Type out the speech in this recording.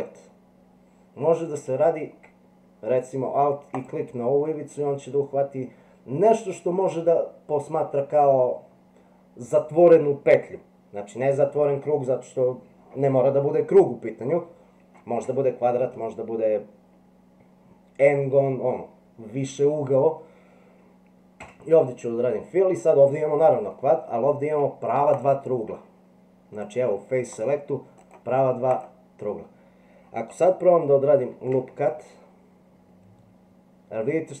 Može da se radi, recimo alt i klik na ovu ivicu i on će da uhvati nešto što može da posmatra kao zatvorenu petlju. Znači ne zatvoren krug zato što ne mora da bude krug u pitanju. Može da bude kvadrat, može da bude n-gon, više ugao. I ovdje ću da radim fill i sad ovdje imamo naravno kvad, ali ovdje imamo prava dva trougla. Znači evo u face selectu prava dva trougla. Ako sad probam da odradim loop cut, vidite